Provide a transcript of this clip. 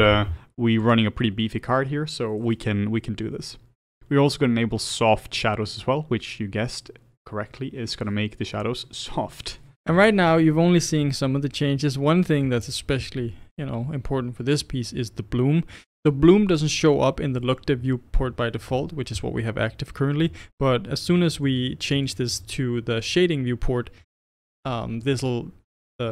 we're running a pretty beefy card here, so we can do this. We're also going to enable soft shadows as well, which you guessed correctly is going to make the shadows soft. And right now you've only seen some of the changes. One thing that's especially, you know, important for this piece is the bloom. The bloom doesn't show up in the LookDev viewport by default, which is what we have active currently. But as soon as we change this to the shading viewport,